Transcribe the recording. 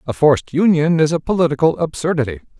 A forced union is a political absurdity.